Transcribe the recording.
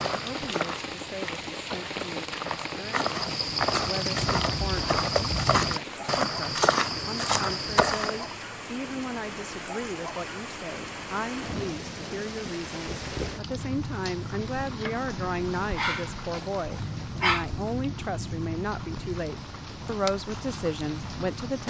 Openness to say what you think to me prosperous, whether through foreign agents or direct speak-up. On the contrary, Billy, even when I disagree with what you say, I'm pleased to hear your reasons. At the same time, I'm glad we are drawing nigh to this poor boy, and I only trust we may not be too late." Rose with decision, went to the